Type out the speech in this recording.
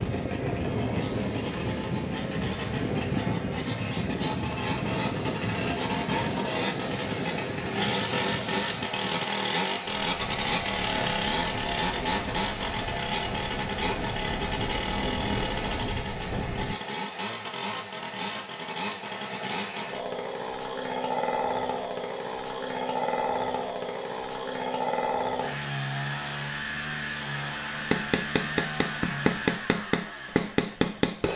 (no speech)